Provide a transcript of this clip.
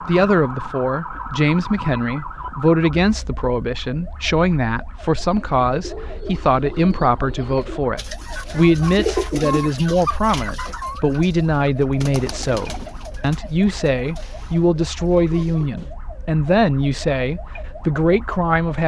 The other of the four, James McHenry, voted against the prohibition, showing that, for some cause, he thought it improper to vote for it. We admit that it is more prominent, but we denied that we made it so. And you say, you will destroy the Union. And then you say, the great crime of